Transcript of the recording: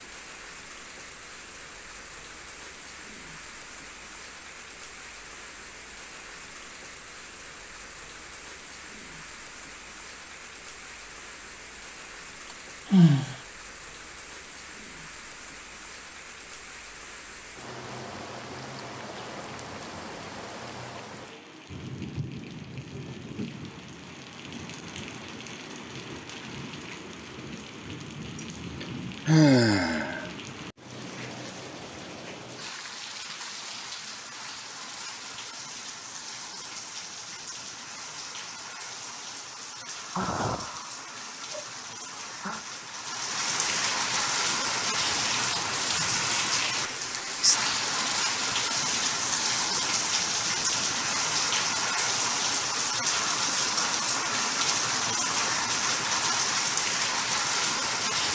(no speech)